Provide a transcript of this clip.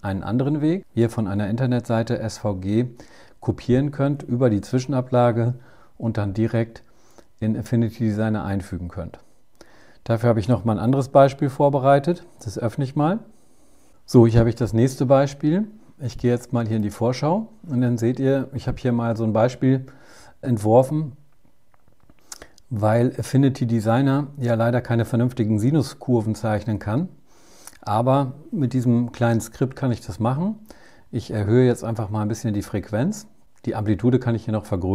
einen anderen Weg, wie ihr von einer Internetseite SVG kopieren könnt über die Zwischenablage und dann direkt in Affinity Designer einfügen könnt. Dafür habe ich noch mal ein anderes Beispiel vorbereitet. Das öffne ich mal. So, hier habe ich das nächste Beispiel. Ich gehe jetzt mal hier in die Vorschau und dann seht ihr, ich habe hier mal so ein Beispiel entworfen, weil Affinity Designer ja leider keine vernünftigen Sinuskurven zeichnen kann. Aber mit diesem kleinen Skript kann ich das machen. Ich erhöhe jetzt einfach mal ein bisschen die Frequenz. Die Amplitude kann ich hier noch vergrößern.